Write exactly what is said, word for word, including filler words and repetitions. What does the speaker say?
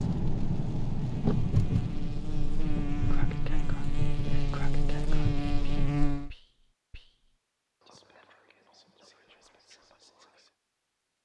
(no speech)